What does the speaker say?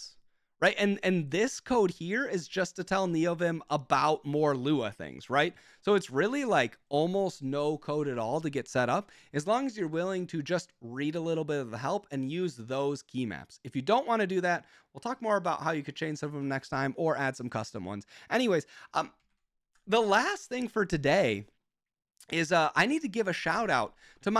right? And this code here is just to tell Neovim about more Lua things, right? So it's really like almost no code at all to get set up, as long as you're willing to just read a little bit of the help and use those key maps. If you don't want to do that, we'll talk more about how you could change some of them next time or add some custom ones. Anyways, the last thing for today is I need to give a shout out to my